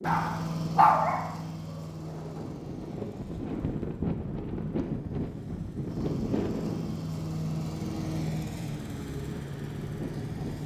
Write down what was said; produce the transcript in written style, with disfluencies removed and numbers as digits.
(no speech)